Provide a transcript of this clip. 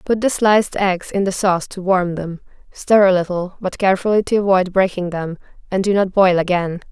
Put the sliced eggs in the sauce to warm them. Stir a little, but carefully to avoid breaking them, and do not boil again.